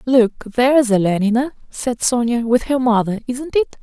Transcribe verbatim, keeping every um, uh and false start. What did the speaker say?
"Look, there's Elenina," said Sonia, "with her mother, isn't it?"